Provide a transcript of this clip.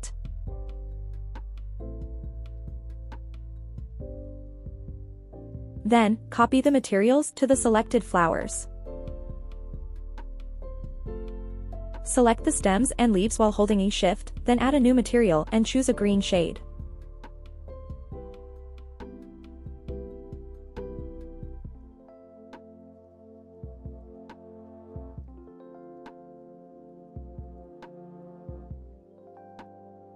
Then, copy the materials to the selected flowers. Select the stems and leaves while holding Shift, then add a new material and choose a green shade.